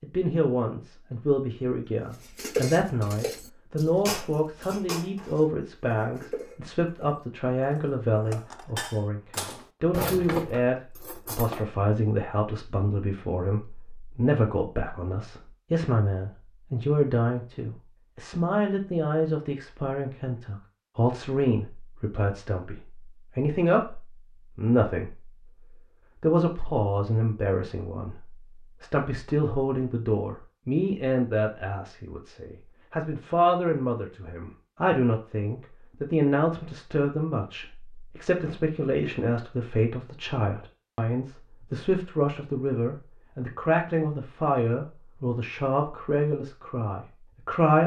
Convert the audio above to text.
It'd been here once, and will be here again. And that night, the North Fork suddenly leaped over its banks and swept up the triangular valley of Roaring Camp. Don't Huey would add, apostrophizing the helpless bundle before him, "Never go back on us." "Yes, my man, and you are dying too." A smile lit the eyes of the expiring Kentuck. "All serene," replied Stumpy. "Anything up?" "Nothing." There was a pause, an embarrassing one. Stumpy still holding the door. "Me and that ass," he would say, "has been father and mother to him." I do not think that the announcement disturbed them much, except in speculation as to the fate of the child. The swift rush of the river and the crackling of the fire rolled a sharp, querulous cry, a cry